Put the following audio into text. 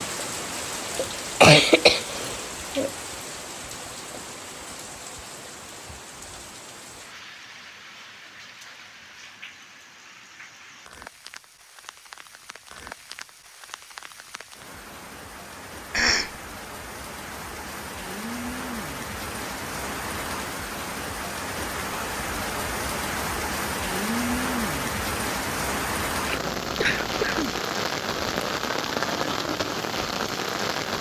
(no speech)